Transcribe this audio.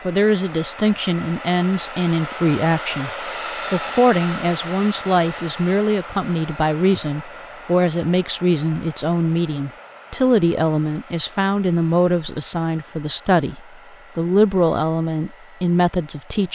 for there is a distinction in ends and in free action. According as one's life is merely accompanied by reason, or as it makes reason its own medium. The utility element is found in the motives assigned for the study, the liberal element in methods of teaching,